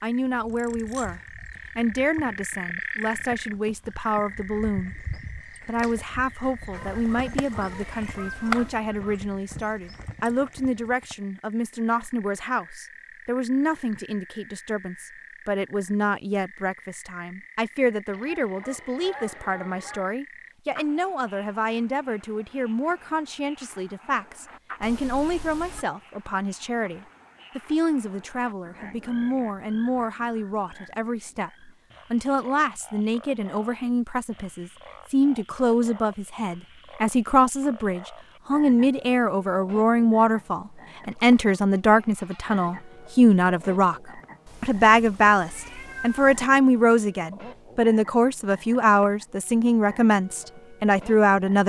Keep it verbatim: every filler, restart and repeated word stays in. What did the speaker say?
I knew not where we were, and dared not descend, lest I should waste the power of the balloon. But I was half hopeful that we might be above the country from which I had originally started. I looked in the direction of Mister Nosnibor's house. There was nothing to indicate disturbance, but it was not yet breakfast time. I fear that the reader will disbelieve this part of my story, yet in no other have I endeavored to adhere more conscientiously to facts, and can only throw myself upon his charity. The feelings of the traveler have become more and more highly wrought at every step, until at last the naked and overhanging precipices seem to close above his head, as he crosses a bridge hung in mid-air over a roaring waterfall, and enters on the darkness of a tunnel hewn out of the rock. But a bag of ballast, and for a time we rose again, but in the course of a few hours the sinking recommenced, and I threw out another